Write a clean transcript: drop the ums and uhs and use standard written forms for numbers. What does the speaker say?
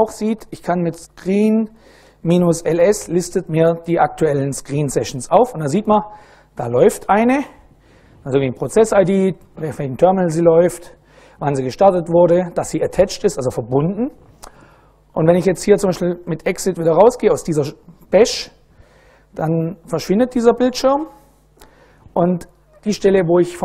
auch sieht, ich kann mit Screen-LS listet mir die aktuellen Screen-Sessions auf. Und da sieht man, da läuft eine, also die Prozess-ID, bei welchem Terminal sie läuft, wann sie gestartet wurde, dass sie attached ist, also verbunden. Und wenn ich jetzt hier zum Beispiel mit Exit wieder rausgehe aus dieser Bash, dann verschwindet dieser Bildschirm. Und die Stelle, wo ich